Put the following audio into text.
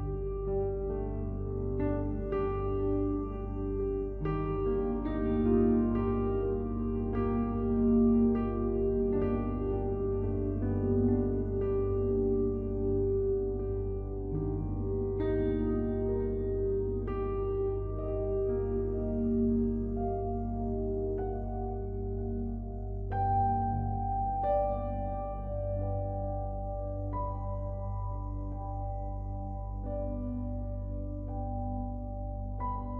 (no speech)